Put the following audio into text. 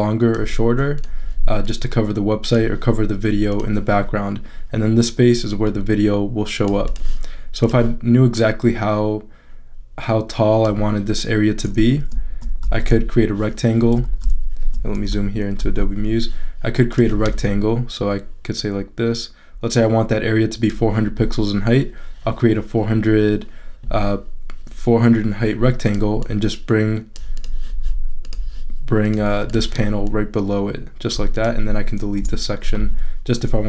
longer or shorter, just to cover the website or cover the video in the background. And then this space is where the video will show up. So if I knew exactly how tall I wanted this area to be, I could create a rectangle. Let me zoom here into Adobe Muse. I could create a rectangle, so I could say like this. Let's say I want that area to be 400 pixels in height. I'll create a 400 in height rectangle and just bring this panel right below it, just like that, and then I can delete this section just if I want